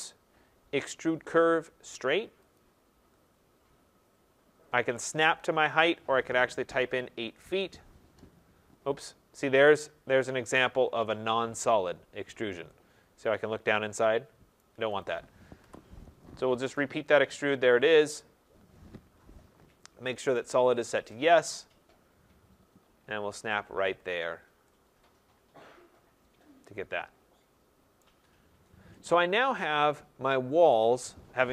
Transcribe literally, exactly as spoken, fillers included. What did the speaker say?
extrude curve straight. I can snap to my height, or I could actually type in eight feet. Oops. See, there's, there's an example of a non-solid extrusion. So I can look down inside. I don't want that. So we'll just repeat that extrude. There it is. Make sure that solid is set to yes. And we'll snap right there to get that. So I now have my walls having